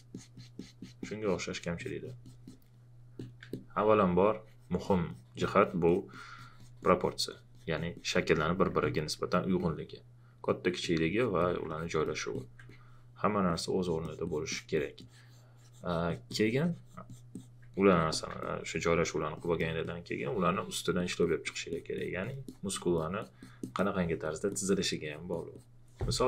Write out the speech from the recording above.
shunga o'xshash kamchiliklar. Avvalambor muhim jihat bu proporsiya, ya'ni shakllarning bir-biriga nisbatan uyg'unligi, katta kichikligi va ularning joylashuvi. Hamma narsa o'z o'rnida bo'lishi kerak. Keyin ular narsalar shu joylashuvlarni qilib olganidan keyin ularni ustidan ishlab berib chiqishiga kerak. Ya'ni muskullarni qanaqangi tarzda tizilishiga ham bog'liq. Misol